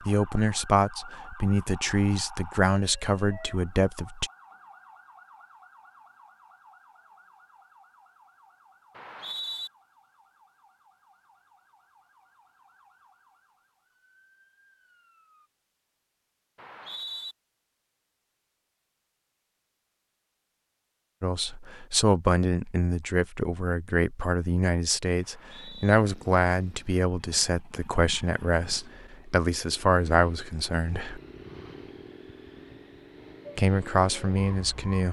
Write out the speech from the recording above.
The opener spots beneath the trees, the ground is covered to a depth of 2. So abundant in the drift over a great part of the United States, and I was glad to be able to set the question at rest, at least as far as I was concerned. Came across from me in his canoe.